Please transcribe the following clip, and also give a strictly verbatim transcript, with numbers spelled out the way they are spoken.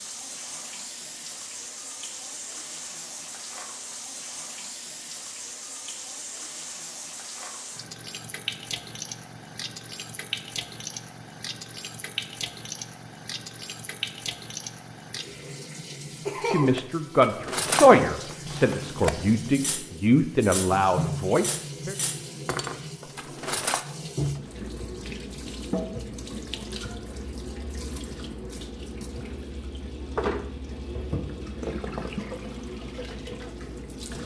To Mister Gunther Sawyer, said the Scorbutic youth in a loud voice.